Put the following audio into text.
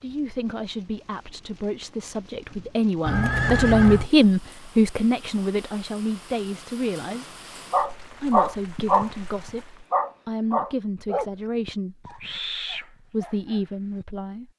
Do you think I should be apt to broach this subject with anyone, let alone with him, whose connection with it I shall need days to realise? I'm not so given to gossip. I am not given to exaggeration, was the even reply.